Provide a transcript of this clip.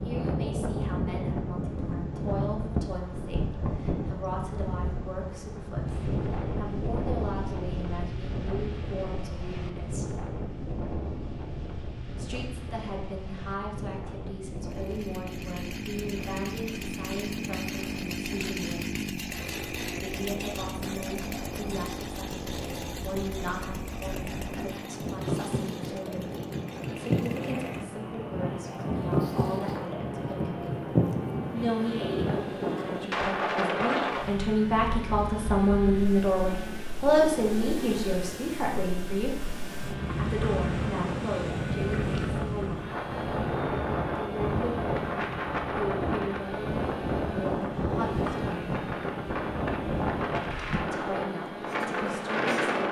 Here you may see how men have multiplied, toil for toil's sake, and wrought to divide work superfluous, have worn their lives away imagining rude forms of weirdness. Streets that had been hives of activity since early morning were being abandoned to silent depression and receiving wind. The idea of Boston to the aspects one did not have to work to supply sustenance or liberty. The significance of the simple words was beyond all that element of the No, he ate and turning back, he called to someone leaving the doorway. Hello, Sydney. Here's your sweetheart waiting for you. At the door, now closed, Jimmy takes the home.